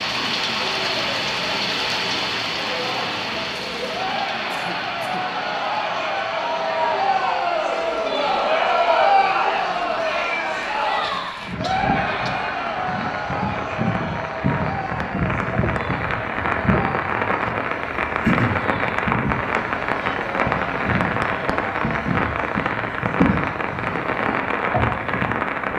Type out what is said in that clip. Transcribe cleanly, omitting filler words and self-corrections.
(no speech)